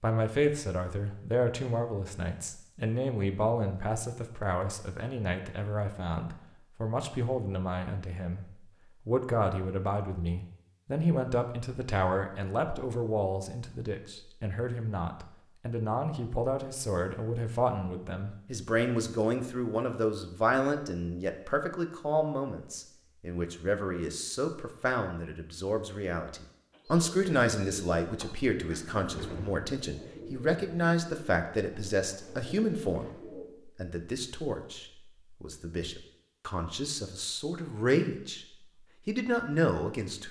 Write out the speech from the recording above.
"By my faith," said Arthur, "there are 2 marvellous knights, and namely Balin passeth the prowess of any knight that ever I found, for much beholden am I unto him. Would God he would abide with me." Then he went up into the tower, and leapt over walls into the ditch, and heard him not. And anon he pulled out his sword, and would have foughten with them. His brain was going through one of those violent and yet perfectly calm moments, in which reverie is so profound that it absorbs reality. On scrutinizing this light, which appeared to his conscience with more attention, he recognized the fact that it possessed a human form, and that this torch was the bishop, conscious of a sort of rage. He did not know against